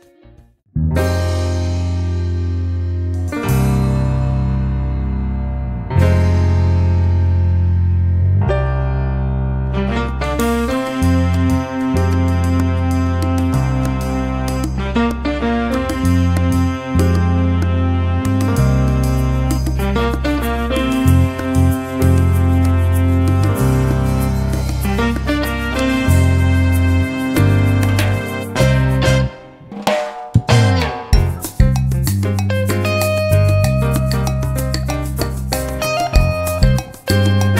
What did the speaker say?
(no speech)